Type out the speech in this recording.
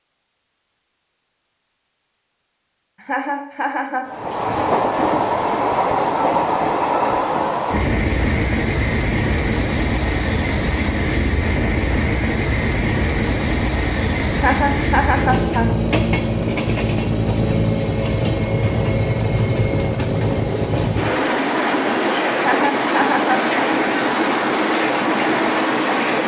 (no speech)